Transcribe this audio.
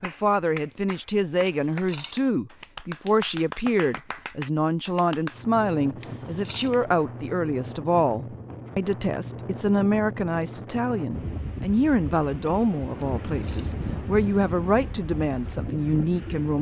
Her father had finished his egg and hers too before she appeared, as nonchalant and smiling as if she were out the earliest of all. I detest it's an Americanized Italian. And here in Valedolmo, of all places, where you have a right to demand something unique and romantic.